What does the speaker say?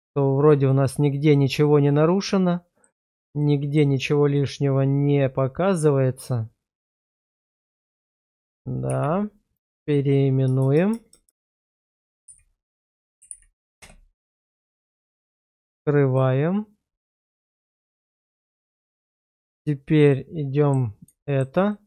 то вроде у нас нигде ничего не нарушено, нигде ничего лишнего не показывается. Да, переименуем. Открываем. Теперь идем это.